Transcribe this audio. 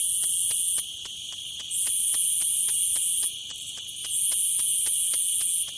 (no speech)